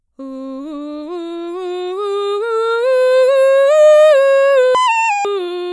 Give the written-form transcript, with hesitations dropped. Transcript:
(no speech)